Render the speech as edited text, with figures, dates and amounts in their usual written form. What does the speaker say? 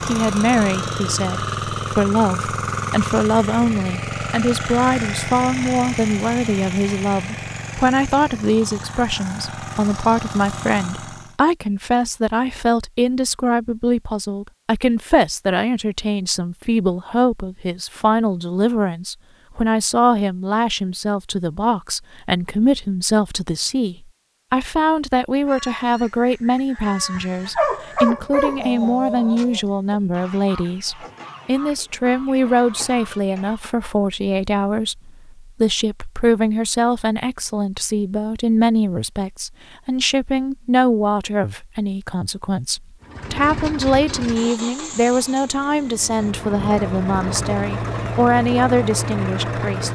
He had married, he said, for love, and for love only, and his bride was far more than worthy of his love. When I thought of these expressions on the part of my friend, I confess that I felt indescribably puzzled. I confess that I entertained some feeble hope of his final deliverance when I saw him lash himself to the box and commit himself to the sea. I found that we were to have a great many passengers, including a more than usual number of ladies. In this trim we rode safely enough for 48 hours, the ship proving herself an excellent sea-boat in many respects, and shipping no water of any consequence. It happened late in the evening. There was no time to send for the head of the monastery, or any other distinguished priest.